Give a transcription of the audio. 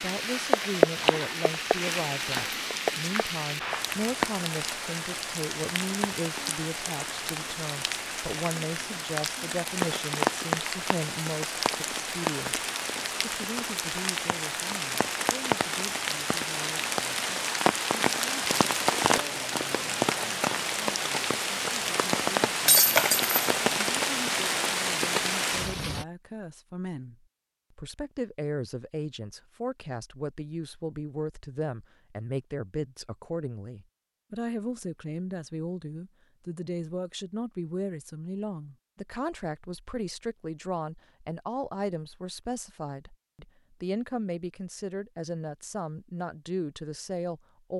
that this agreement will at length be arrived at. Meantime, no economist can dictate what meaning is to be attached to the term, but one may suggest the definition that seems to him most expedient. If you don't believe there is one, then you should do curse for men. Prospective heirs of agents forecast what the use will be worth to them and make their bids accordingly. But I have also claimed, as we all do, that the day's work should not be wearisomely long. The contract was pretty strictly drawn, and all items were specified. The income may be considered as a net sum not due to the sale